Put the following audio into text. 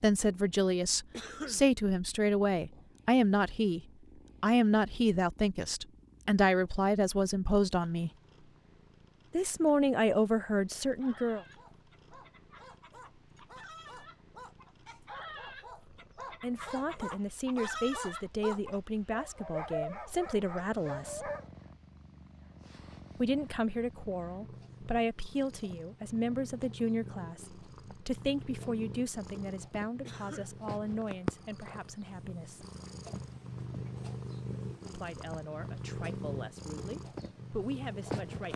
Then said Virgilius, Say to him straightway, I am not he thou thinkest. And I replied as was imposed on me. This morning I overheard certain girl and flaunted in the seniors' faces the day of the opening basketball game, simply to rattle us. We didn't come here to quarrel, but I appeal to you, as members of the junior class, to think before you do something that is bound to cause us all annoyance and perhaps unhappiness. Replied Eleanor, a trifle less rudely. But we have as much right